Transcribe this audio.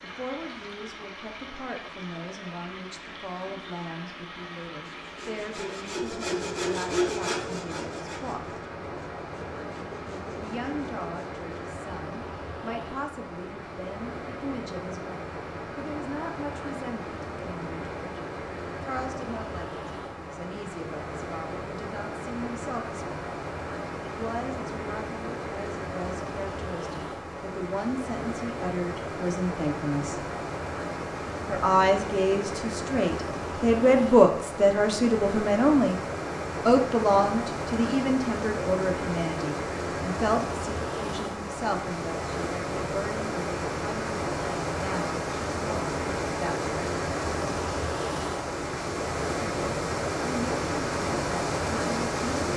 The forward views were kept apart from those on which the fall of lambs would be laid, there being the last part from David's flock. The young dog, Drake's son, might possibly have been the image of his wife, but there was not much resemblance between them. Charles did not like it. He was uneasy about his father, but did not seem himself as well. It was as remarkable as it was characteristic that the one sentence he uttered was in thankfulness. Her eyes gazed too straight. They had read books that are suitable for men only. Oath belonged to the even-tempered order of humanity, and felt the seclusion himself in that she had been burdened with the